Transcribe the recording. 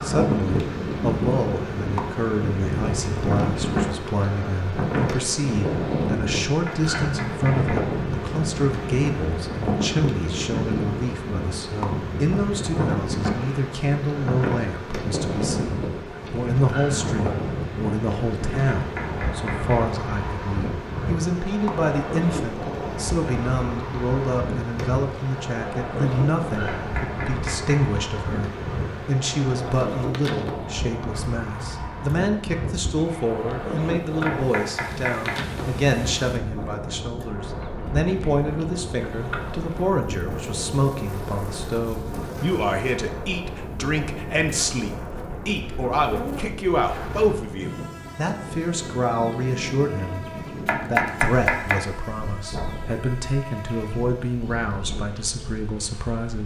Suddenly, a lull had occurred in the icy blast which was blinding him. He perceived, at a short distance in front of him, a cluster of gables and chimneys shown in relief by the snow. In those two houses neither candle nor lamp was to be seen, or in the whole street, or in the whole town, so far as I could read. He was impeded by the infant, so benumbed, rolled up and enveloped in the jacket that nothing could be distinguished of her, and she was but a little shapeless mass. The man kicked the stool forward and made the little boy sit down, again shoving him by the shoulders. Then he pointed with his finger to the porringer which was smoking upon the stove. "You are here to eat, drink, and sleep. Eat, or I will kick you out, both of you." That fierce growl reassured him. That threat was a promise, had been taken to avoid being roused by disagreeable surprises.